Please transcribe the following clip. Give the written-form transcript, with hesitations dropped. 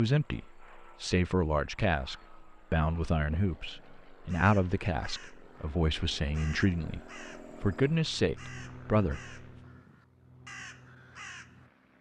It was empty, save for a large cask, bound with iron hoops, and out of the cask a voice was saying entreatingly, "For goodness sake, brother,